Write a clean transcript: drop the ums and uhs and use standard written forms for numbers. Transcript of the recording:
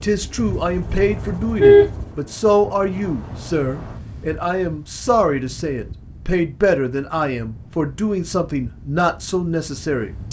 'Tis true I am paid for doing it, but so are you, sir, and I am sorry to say it, paid better than I am for doing something not so necessary.